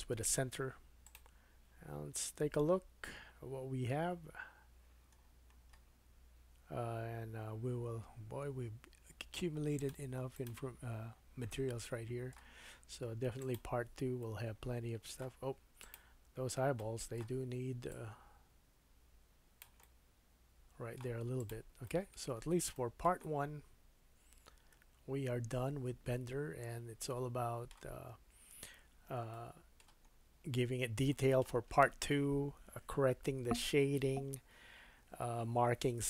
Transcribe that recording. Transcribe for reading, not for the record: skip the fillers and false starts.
with a center. Let's take a look at what we have, and we will. Boy, we've accumulated enough materials right here. So definitely part 2 will have plenty of stuff. Oh, those eyeballs, they do need right there a little bit. Okay, so at least for part 1 we are done with Bender, and it's all about giving it detail for part 2, correcting the shading, marking